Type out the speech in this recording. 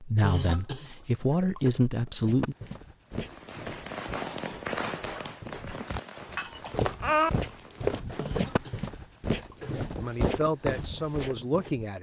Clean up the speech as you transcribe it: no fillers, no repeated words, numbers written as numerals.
Now then, if water isn't absolute... When he felt that someone was looking at him.